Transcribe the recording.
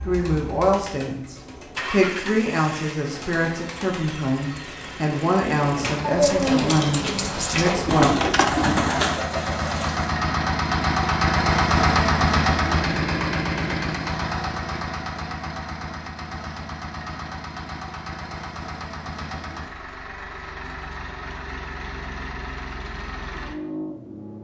To remove oil stains, take 3 ounces of spirits of turpentine and 1 ounce of essence of lemon. Mix well.